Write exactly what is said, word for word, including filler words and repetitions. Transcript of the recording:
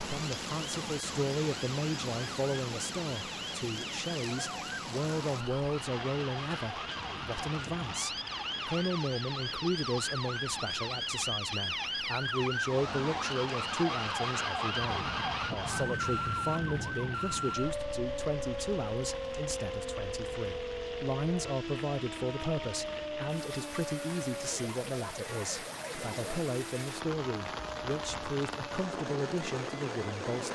From the fanciful story of the Magi following a star to Shelley's world on worlds are rolling ever, what an advance. Colonel Norman included us among the special exercise men, and we enjoyed the luxury of two outings every day, our solitary confinement being thus reduced to twenty-two hours instead of twenty-three. Lines are provided for the purpose, and it is pretty easy to see what the latter is. Feather pillow from the storeroom, which proved a comfortable addition to the wooden bolster.